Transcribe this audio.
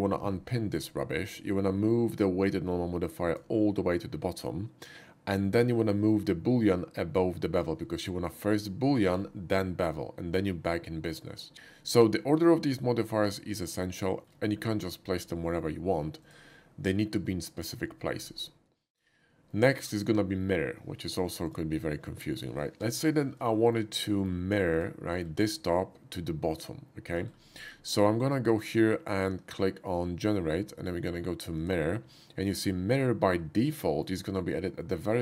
You want to unpin this rubbish. You want to move the weighted normal modifier all the way to the bottom. And then you want to move the boolean above the bevel, because you want to first boolean, then bevel, and then you're back in business. So the order of these modifiers is essential, and you can't just place them wherever you want. They need to be in specific places. Next is going to be mirror, which is also could be very confusing, right? Let's say that I wanted to mirror, right, this top to the bottom, okay? So I'm going to go here and click on generate, and then we're going to go to mirror, and you see mirror by default is going to be added at the very